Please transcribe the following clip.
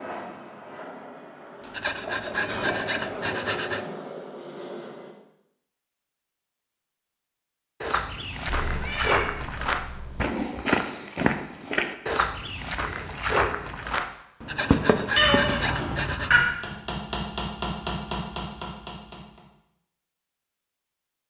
(no speech)